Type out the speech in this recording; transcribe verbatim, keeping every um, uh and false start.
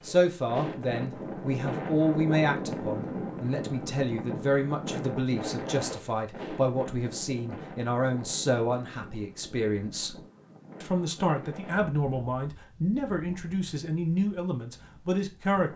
So far, then, we have all we may act upon, and let me tell you that very much of the beliefs are justified by what we have seen in our own so unhappy experience. From the start that the abnormal mind never introduces any new elements, but is characterized